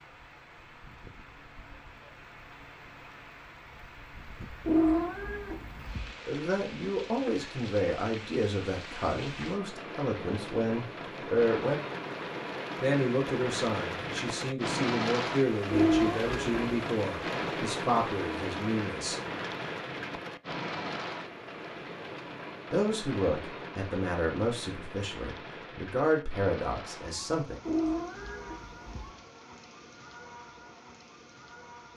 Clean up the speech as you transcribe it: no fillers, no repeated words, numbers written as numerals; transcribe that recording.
That you always convey ideas of that kind with most eloquence when... Danny looked at her side, and she seemed to see him more clearly than she had ever seen him before. His foppery, his meanness. Those who look at the matter most superficially regard Paradox as something